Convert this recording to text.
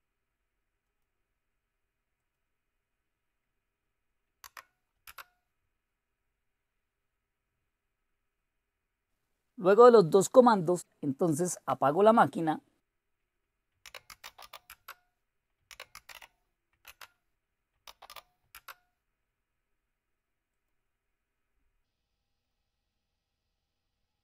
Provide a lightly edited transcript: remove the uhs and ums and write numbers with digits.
Luego de los 2 comandos, entonces apago la máquina .